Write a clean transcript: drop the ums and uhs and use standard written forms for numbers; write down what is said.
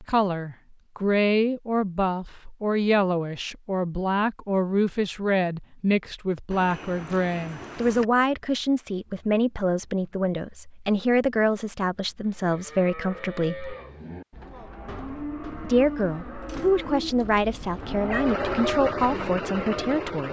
Colour grey or buff or yellowish or black or rufus red mixed with black or grey. There was a wide cushioned seat with many pillows beneath the windows, and here the girls established themselves very comfortably. Dear girl, who would question the right of South Carolina to control all forts on her territory?